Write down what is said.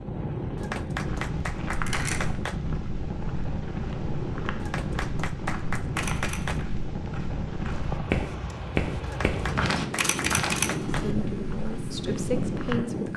Strip 6 paints with